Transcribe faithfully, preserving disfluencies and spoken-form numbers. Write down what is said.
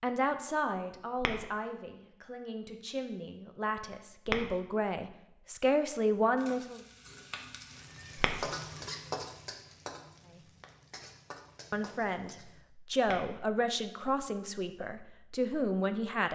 And outside all is ivy, clinging to chimney, lattice, gable grey. Scarcely one little one friend, Joe, a wretched crossing sweeper, to whom, when he had